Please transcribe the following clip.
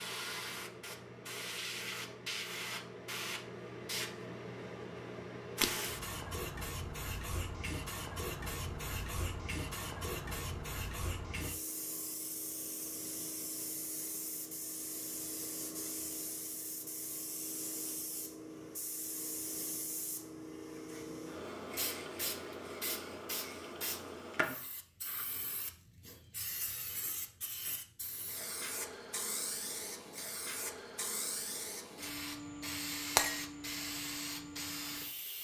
(no speech)